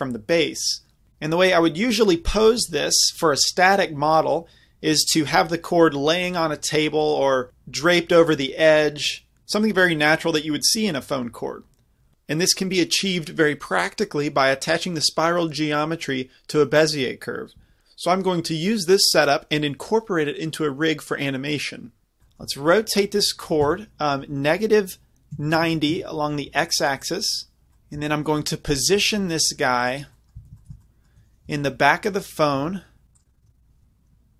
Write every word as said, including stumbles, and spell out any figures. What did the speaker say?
from the base. And the way I would usually pose this for a static model is to have the cord laying on a table or draped over the edge, something very natural that you would see in a phone cord. And this can be achieved very practically by attaching the spiral geometry to a Bezier curve. So I'm going to use this setup and incorporate it into a rig for animation. Let's rotate this cord um, negative ninety along the x-axis, and then I'm going to position this guy in the back of the phone